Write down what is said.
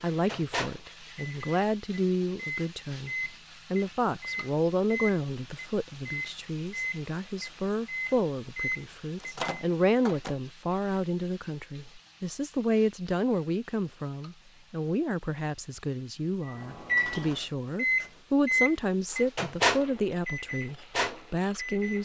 I like you for it, and am glad to do you a good turn." And the Fox rolled on the ground at the foot of the beech trees, and got his fur full of the prickly fruits, and ran with them far out into the country. "This is the way it's done where we come from, and we are perhaps as good as you are, to be sure," he would sometimes sit at the foot of the apple tree, basking